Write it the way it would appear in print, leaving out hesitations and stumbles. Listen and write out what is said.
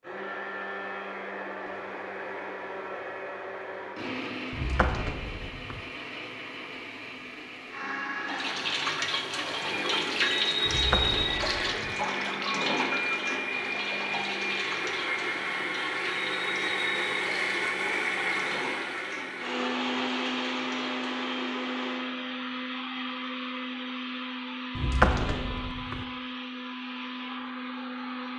(no speech)